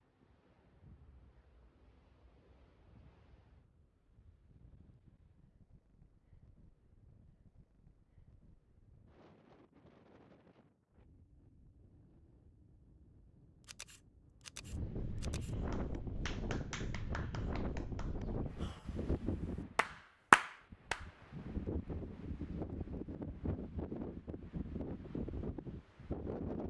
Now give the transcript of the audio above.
(no speech)